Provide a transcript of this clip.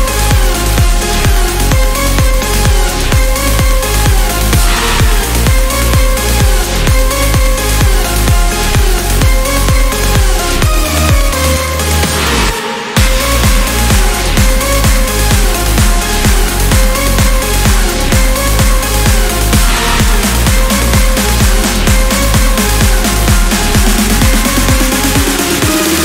(no speech)